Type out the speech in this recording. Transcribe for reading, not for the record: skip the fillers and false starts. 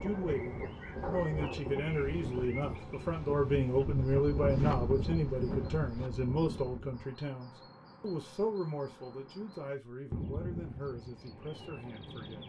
Jubilee, knowing that she could enter easily enough, the front door being opened merely by a knob which anybody could turn, as in most old country towns. It was so remorseful that Jude's eyes were even wetter than hers as he pressed her hand for him.